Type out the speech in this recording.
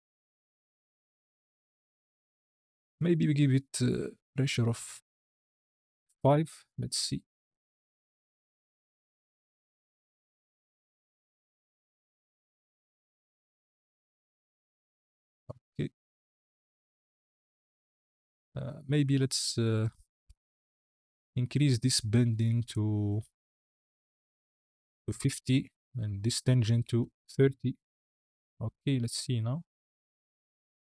Maybe we give it pressure of 5. Let's see. Okay. Maybe let's increase this bending to 50 and this tangent to 30. Okay, let's see now.